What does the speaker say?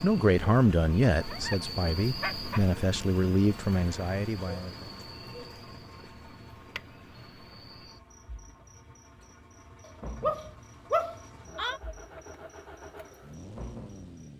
No great harm done yet, said Spivey, manifestly relieved from anxiety by